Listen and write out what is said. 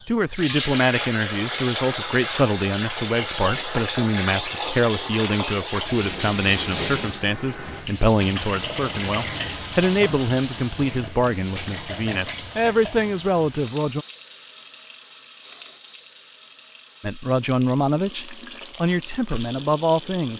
2 or 3 diplomatic interviews, the result of great subtlety on Mr. Wegg's part, but assuming the master's careless yielding to a fortuitous combination of circumstances, impelling him towards Clerkenwell, had enabled him to complete his bargain with Mr. Venus. "Everything is relative, Rodyon Romanovich. On your temperament above all things.